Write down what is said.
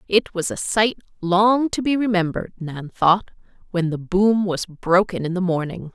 It was a sight long to be remembered, Nan thought, when the boom was broken in the morning.